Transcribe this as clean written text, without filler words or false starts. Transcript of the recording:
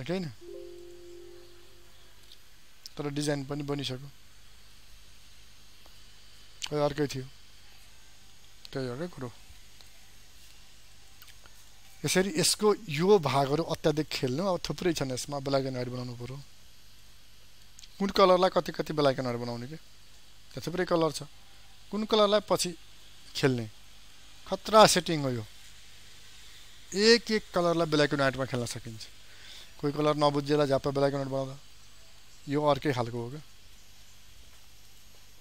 हैन तर डिजाइन पनि बनिसक्यो खै अर्कै थियो त्यही हो के कुरो यसरी यसको यो भागहरु अत्याधिक खेल्नु अब थुप्रै छन् यसमा ब्ल्याक एन्ड व्हाइट बनाउनु पर्यो कुन कलरलाई कति कति ब्ल्याक एन्ड व्हाइट बनाउने के थुप्रै कलर छ कुन कलरलाई पछि खेल्ने खतरा सेटिङ हो यो एक कलरलाई ब्ल्याक एन्ड व्हाइटमा खेल्न सकिन्छ कोही कलर नबुझेला झ्याप्प ब्ल्याक एन्ड व्हाइट बनाउँदा यो अर्कै खालको हो के